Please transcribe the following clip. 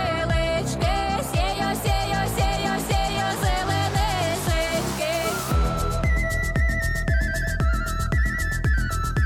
(no speech)